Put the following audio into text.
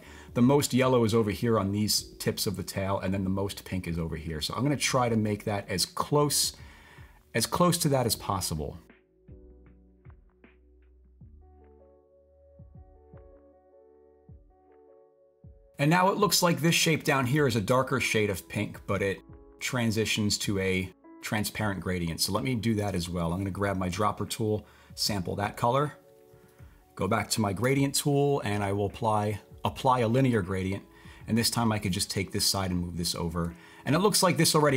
The most yellow is over here on these tips of the tail, and then the most pink is over here. So I'm gonna try to make that as close to that as possible. And now it looks like this shape down here is a darker shade of pink, but it transitions to a transparent gradient. So let me do that as well. I'm gonna grab my dropper tool, sample that color, go back to my gradient tool, and I will apply a linear gradient. And this time I could just take this side and move this over. And it looks like this already